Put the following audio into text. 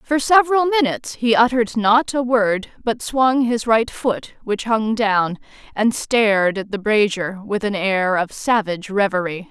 For several minutes he uttered not a word, but swung his right foot, which hung down, and stared at the brazier with an air of savage reverie.